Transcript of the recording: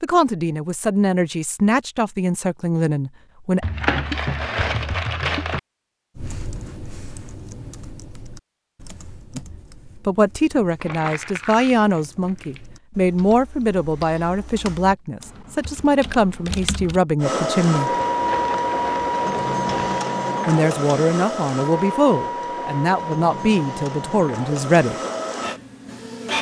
The contadina with sudden energy snatched off the encircling linen when but what Tito recognized as Vaiano's monkey, made more formidable by an artificial blackness, such as might have come from hasty rubbing up the chimney. When there's water enough on, it will be full, and that will not be till the torrent is ready.